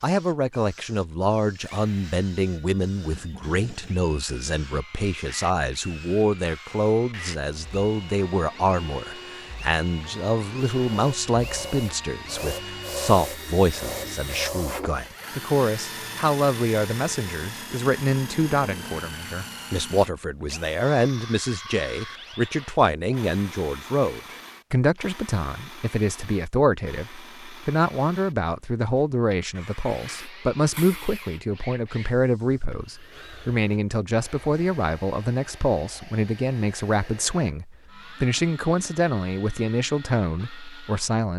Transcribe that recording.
I have a recollection of large, unbending women with great noses and rapacious eyes who wore their clothes as though they were armor, and of little mouse-like spinsters with soft voices and a shrewd glance. The chorus, "How lovely are the messengers," is written in 2-dotted quarter measure. Miss Waterford was there, and Mrs. J., Richard Twining, and George Road. Conductor's baton, if it is to be authoritative, could not wander about through the whole duration of the pulse, but must move quickly to a point of comparative repose, remaining until just before the arrival of the next pulse, when it again makes a rapid swing, finishing coincidentally with the initial tone, or silence,